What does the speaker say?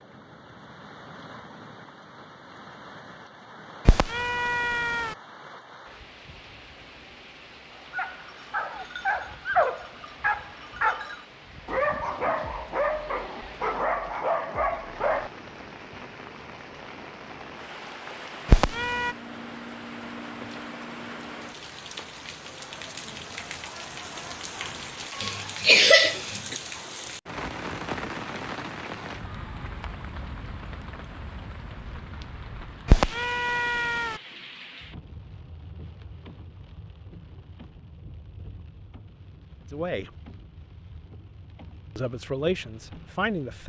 Away of its relations, finding the